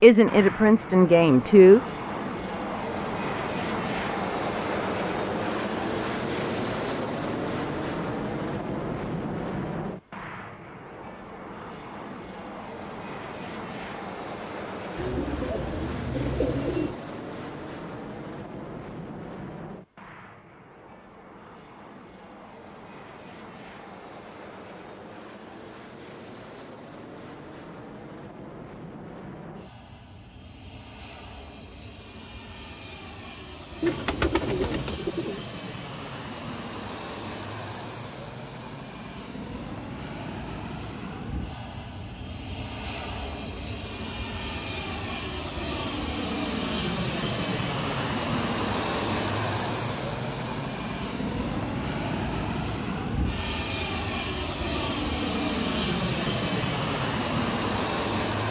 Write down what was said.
Isn't it a Princeton game, too?